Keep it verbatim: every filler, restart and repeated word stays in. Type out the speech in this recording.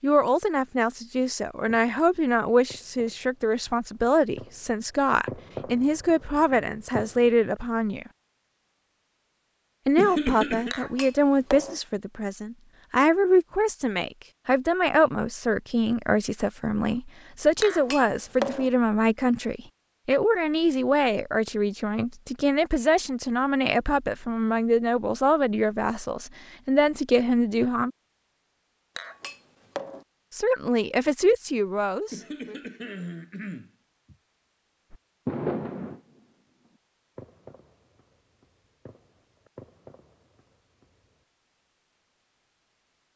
You are old enough now to do so, and I hope do not wish to shirk the responsibility, since God, in His good providence, has laid it upon you. And now, papa, that we are done with business for the present, I have a request to make." "I have done my utmost, Sir King," Archie said firmly, "such as it was, for the freedom of my country." "It were an easy way," Archie rejoined, "to get in possession to nominate a puppet from among the nobles already your vassals, and then to get him to do homage." "Certainly, if it suits you, Rose."